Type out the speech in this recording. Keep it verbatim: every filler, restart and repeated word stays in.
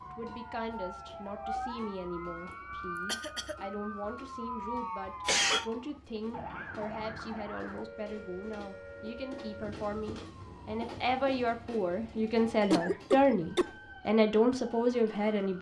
would be kindest not to see me anymore, please. I don't want to seem rude, but don't you think perhaps you had almost better go now? You can keep her for me. And if ever you are poor, you can sell her, Turney. And I don't suppose you've had any